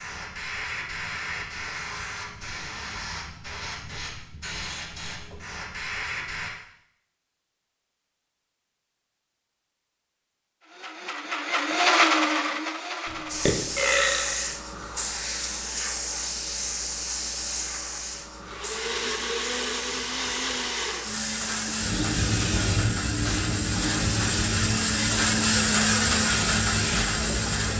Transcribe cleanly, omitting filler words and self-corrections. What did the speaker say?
(no speech)